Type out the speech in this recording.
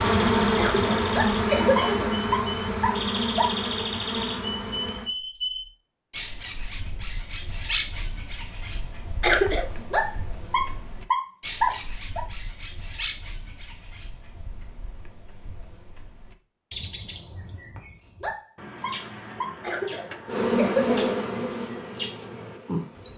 (no speech)